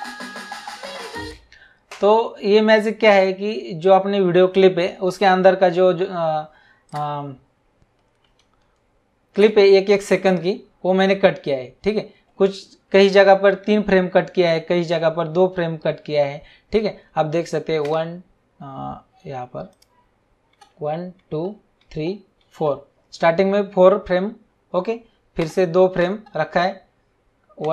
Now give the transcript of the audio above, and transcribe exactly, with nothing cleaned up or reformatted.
तो ये मैजिक क्या है कि जो अपनी वीडियो क्लिप है उसके अंदर का जो, जो आ, आ, क्लिप है एक एक सेकंड की, वो मैंने कट किया है। ठीक है, कुछ कई जगह पर तीन फ्रेम कट किया है, कई जगह पर दो फ्रेम कट किया है। ठीक है, आप देख सकते हैं वन यहाँ पर one two three four, starting में फोर फ्रेम, ओके, फिर से दो फ्रेम रखा है,